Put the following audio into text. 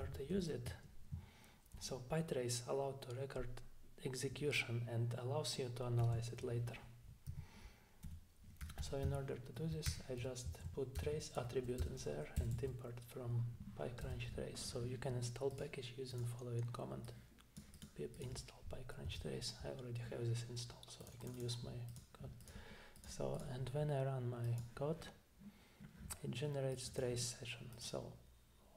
to use it. So PyTrace allows to record execution and allows you to analyze it later. So in order to do this, I just put trace attribute in there and import from PyCrunch trace. So you can install package using following command: pip install PyCrunch trace. I already have this installed, so I can use my code. So, and when I run my code, it generates trace session. So